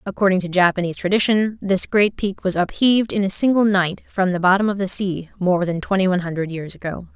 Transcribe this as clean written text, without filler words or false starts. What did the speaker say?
According to Japanese tradition, this great peak was upheaved in a single night from the bottom of the sea more than 2,100 years ago.